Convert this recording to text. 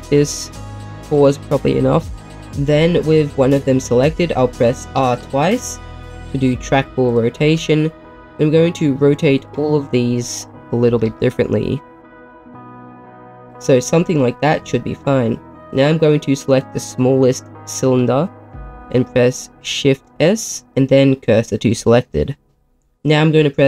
this pause probably enough. Then with one of them selected, I'll press R twice to do trackball rotation. I'm going to rotate all of these a little bit differently. So something like that should be fine. Now I'm going to select the smallest cylinder and press Shift S and then cursor to selected. Now I'm going to press